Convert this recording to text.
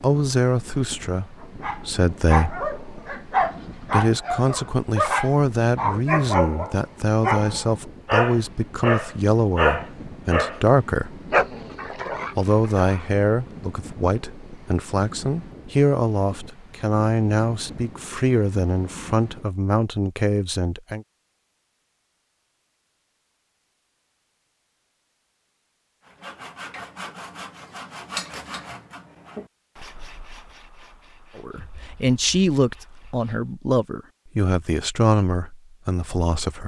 "O Zarathustra," said they, "it is consequently for that reason that thou thyself always becometh yellower and darker. Although thy hair looketh white and flaxen, here aloft can I now speak freer than in front of mountain caves and and she looked on her lover. You have the astronomer and the philosopher.